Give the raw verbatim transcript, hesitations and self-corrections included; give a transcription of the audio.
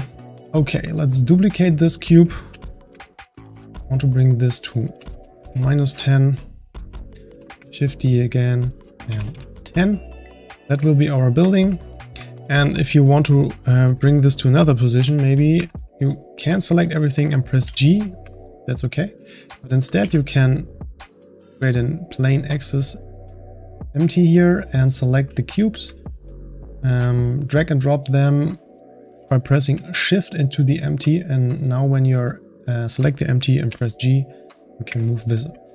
Okay, let's duplicate this cube. I want to bring this to minus ten. Shift D again and ten. That will be our building. And if you want to uh, bring this to another position, maybe you can select everything and press G. That's okay. But instead you can create a plain axis empty here and select the cubes. Um, drag and drop them by pressing Shift into the empty. And now when you're uh, select the empty and press G, you can move this